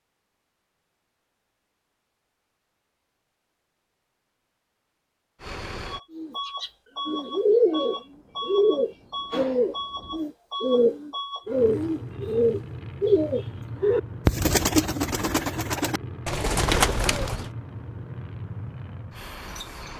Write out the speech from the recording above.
(no speech)